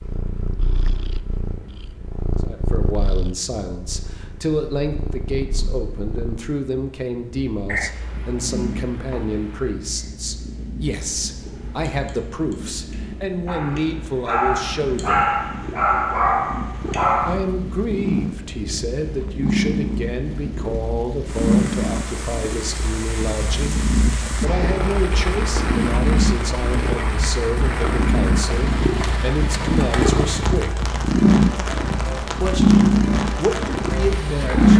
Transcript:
Sat for a while in silence, till at length the gates opened, and through them came Demos and some companion priests. Yes, I have the proofs, and when needful I will show them. I am grieved, he said, that you should again be called upon to occupy this gloomy lodging, but I have no choice in the matter, since I am but the servant of the council, and its commands were strict. Question: what would be advantage